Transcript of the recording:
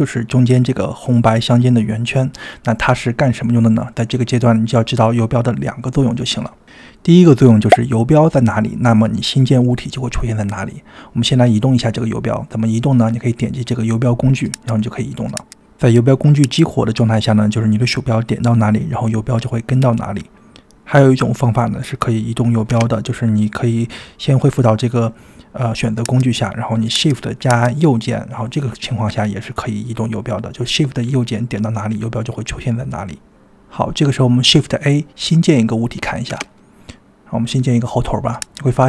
就是中间这个红白相间的圆圈。那它是干什么用的呢？在这个阶段你就要知道游标的2个作用就行了。第一个作用就是游标在哪里，那么你新建物体就会出现在哪里。我们先来移动一下这个游标，怎么移动呢？你可以点击这个游标工具，然后你就可以移动了。在游标工具激活的状态下呢，就是你的鼠标点到哪里，然后游标就会跟到哪里。还有一种方法呢是可以移动游标的，就是你可以先恢复到这个选择工具下，然后你 Shift 加右键，然后这个情况下也是可以移动游标的，就 Shift 右键点到哪里，游标就会出现在哪里。好，这个时候我们 Shift A 新建一个物体看一下。我们先建一个猴头吧，你会发